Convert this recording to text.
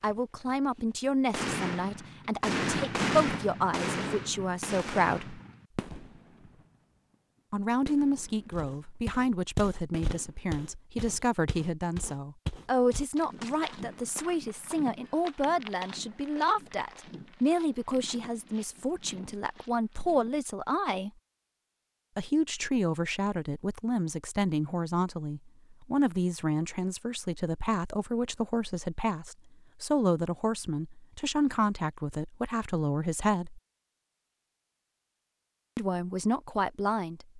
I will climb up into your nest some night, and I will take both your eyes, of which you are so proud. On rounding the mesquite grove, behind which both had made disappearance, he discovered he had done so. Oh, it is not right that the sweetest singer in all Birdland should be laughed at, merely because she has the misfortune to lack one poor little eye. A huge tree overshadowed it, with limbs extending horizontally. One of these ran transversely to the path over which the horses had passed, so low that a horseman, to shun contact with it, would have to lower his head. Windworm was not quite blind.